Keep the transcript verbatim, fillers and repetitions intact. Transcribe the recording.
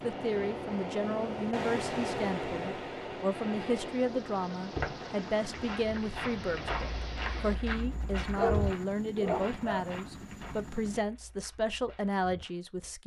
the theory from the general university standpoint, or from the history of the drama, had best begin with Freeburg's book, for he is not only learned in both matters, but presents the special analogies with